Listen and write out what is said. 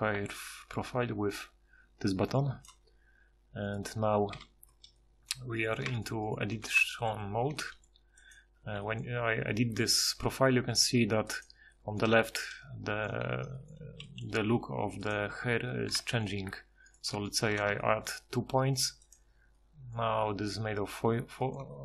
pair profile with this button. And now we are into edition mode. When I edit this profile, you can see that on the left the look of the hair is changing. So let's say I add 2 points. Now this is made of